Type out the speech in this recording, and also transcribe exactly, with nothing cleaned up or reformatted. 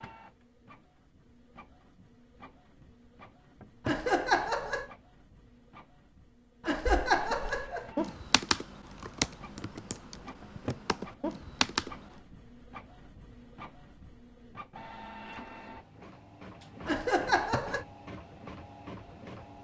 (no speech)